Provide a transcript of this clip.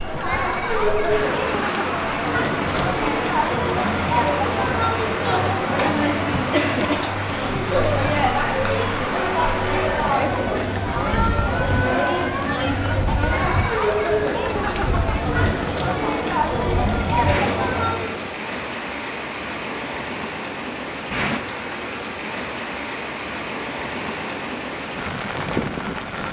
(no speech)